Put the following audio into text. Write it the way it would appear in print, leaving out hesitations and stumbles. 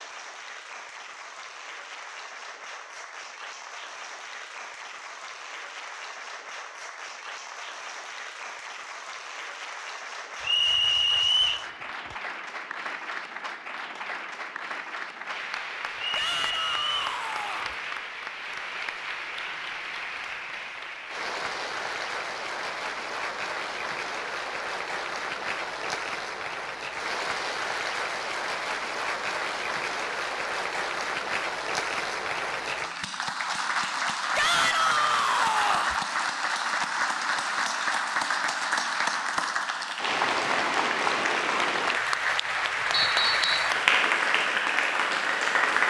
(no speech)